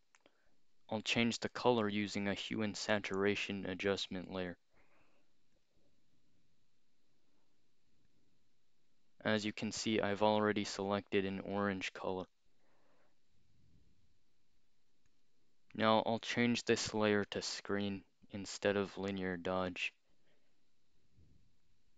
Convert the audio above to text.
I'll change the color using a hue and saturation adjustment layer. As you can see, I've already selected an orange color. Now I'll change this layer to screen instead of linear dodge.